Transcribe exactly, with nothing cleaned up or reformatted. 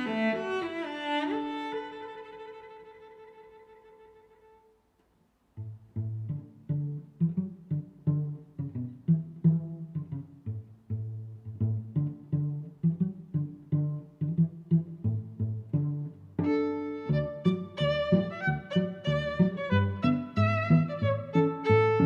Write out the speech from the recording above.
(no speech)